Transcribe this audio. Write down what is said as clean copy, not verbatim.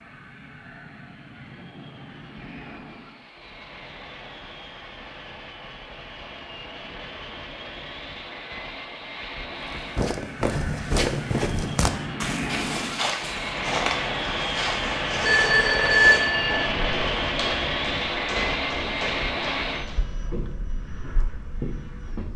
(no speech)